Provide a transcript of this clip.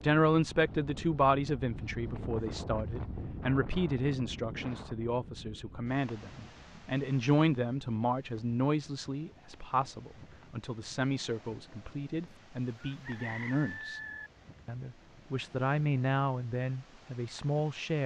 General inspected the 2 bodies of infantry before they started, and repeated his instructions to the officers who commanded them, and enjoined them to march as noiselessly as possible until the semicircle was completed and the beat began in earnest. And wish that I may now and then have a small share